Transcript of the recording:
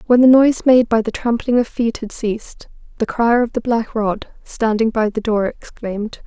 When the noise made by the trampling of feet had ceased, the crier of the black rod, standing by the door, exclaimed,